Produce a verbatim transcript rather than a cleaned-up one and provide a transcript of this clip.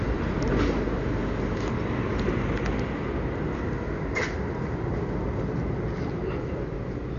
(no speech)